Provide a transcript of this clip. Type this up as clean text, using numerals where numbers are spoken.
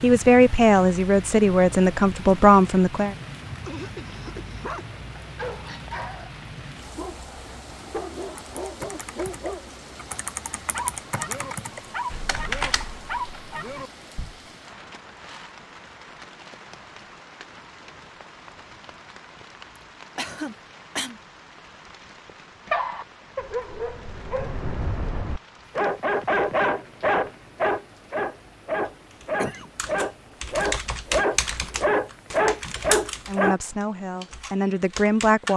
He was very pale as he rode citywards in the comfortable brougham from the Clare. And went up Snow Hill and under the grim black wall.